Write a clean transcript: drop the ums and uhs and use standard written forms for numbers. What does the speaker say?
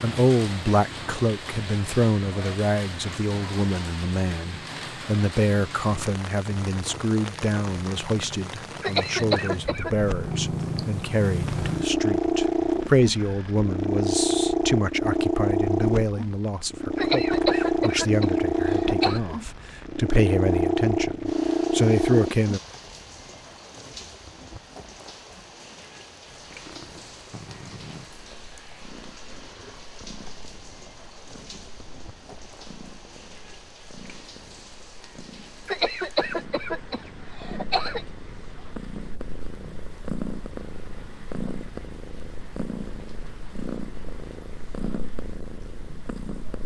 An old black cloak had been thrown over the rags of the old woman and the man, and the bare coffin, having been screwed down, was hoisted on the shoulders of the bearers and carried into the street. The crazy old woman was too much occupied in bewailing the loss of her cloak, which the undertaker had taken off, to pay him any attention, so they threw a can of